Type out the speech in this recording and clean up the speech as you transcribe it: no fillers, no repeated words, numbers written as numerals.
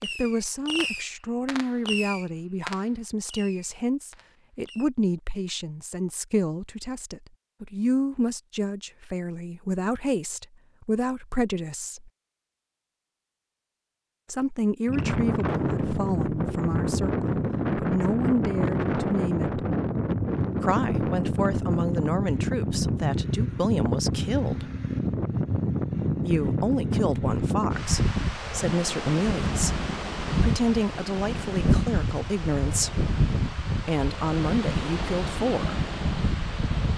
If there was some extraordinary reality behind his mysterious hints, it would need patience and skill to test it. But you must judge fairly, without haste, without prejudice. Something irretrievable had fallen from our circle, but no one dared to name it. Cry went forth among the Norman troops that Duke William was killed. "You only killed one fox," said Mr. Emilius, pretending a delightfully clerical ignorance. "And on Monday you killed 4.